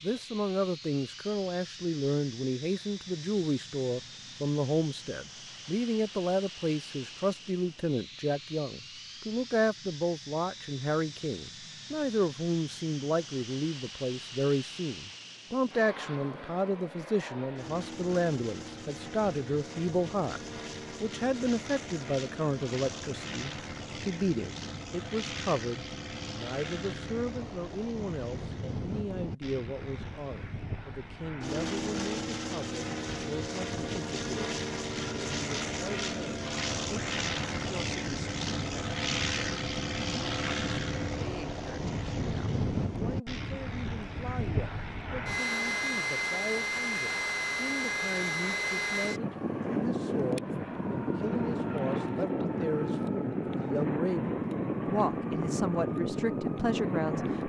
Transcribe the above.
This, among other things, Colonel Ashley learned when he hastened to the jewelry store from the homestead, leaving at the latter place his trusty lieutenant, Jack Young, to look after both Lotch and Harry King, neither of whom seemed likely to leave the place very soon. Prompt action on the part of the physician on the hospital ambulance had started her feeble heart, which had been affected by the current of electricity, to beating. It was covered. Neither the servant nor anyone else had any idea what was on it, for the king never removed the cover or touched the Why, we can't even fly yet. What can we do but die of hunger? In the time Meek dismounted, drew his sword, and killing his horse, left it there as food for the young raven. Walk in his somewhat restricted pleasure grounds